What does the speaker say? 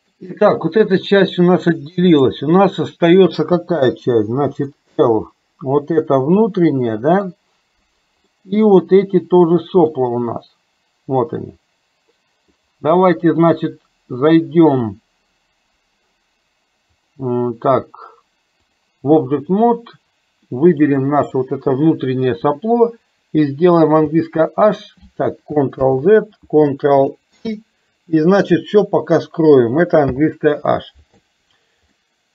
Итак, вот эта часть у нас отделилась. У нас остается какая часть? Значит, L. Вот это внутренняя, да? И вот эти тоже сопла у нас. Вот они. Давайте, значит, зайдем так в Object Mode. Выберем наше вот это внутреннее сопло. И сделаем английское H. Так, Ctrl-Z, Ctrl-I. И значит все пока скроем. Это английское H.